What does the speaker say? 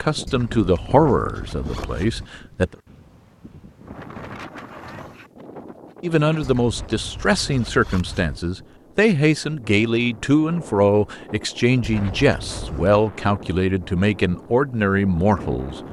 accustomed to the horrors of the place that even under the most distressing circumstances, they hastened gaily to and fro, exchanging jests well calculated to make an ordinary mortal's